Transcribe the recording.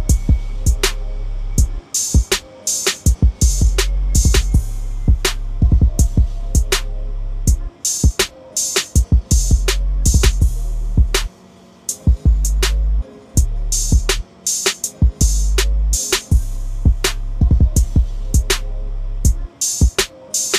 (no speech)